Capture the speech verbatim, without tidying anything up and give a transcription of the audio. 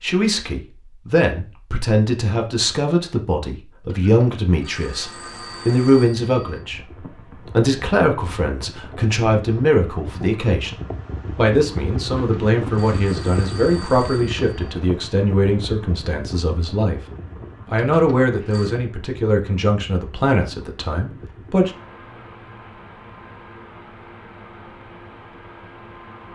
Shuisky then pretended to have discovered the body of young Demetrius in the ruins of Uglitch, and his clerical friends contrived a miracle for the occasion. By this means, some of the blame for what he has done is very properly shifted to the extenuating circumstances of his life. I am not aware that there was any particular conjunction of the planets at the time, but